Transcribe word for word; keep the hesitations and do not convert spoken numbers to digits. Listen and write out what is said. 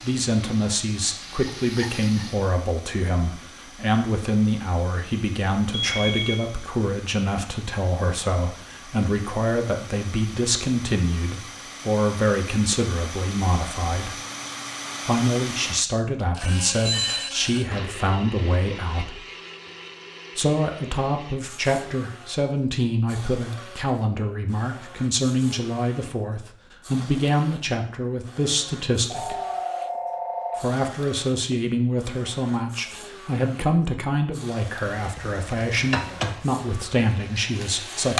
These intimacies quickly became horrible to him, and within the hour he began to try to get up courage enough to tell her so, and require that they be discontinued, or very considerably modified. Finally she started up and said she had found a way out. So at the top of chapter seventeen I put a calendar remark concerning July the fourth, and began the chapter with this statistic. For after associating with her so much, I had come to kind of like her after a fashion, notwithstanding she was such